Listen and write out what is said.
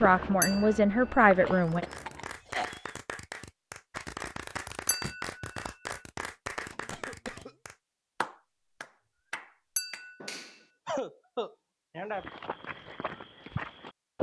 Throckmorton was in her private room when